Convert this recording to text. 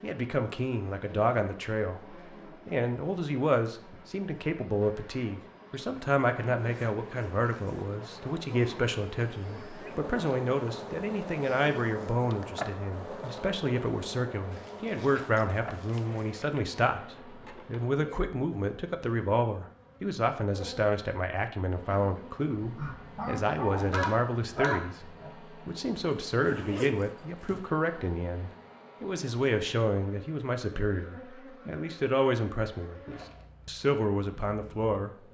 He had become keen, like a dog on the trail, and, old as he was, seemed incapable of fatigue. For some time I could not make out what kind of article it was to which he gave special attention, but presently noticed that anything in ivory or bone interested him, especially if it were circular. He had worked round half the room when he suddenly stopped, and with a quick movement took up the revolver. He was often as astonished at my acumen in following a clue as I was at his marvelous theories, which seemed so absurd to begin with, yet proved correct in the end. It was his way of showing that he was my superior. At least it always impressed me like this. Silver was upon the floor,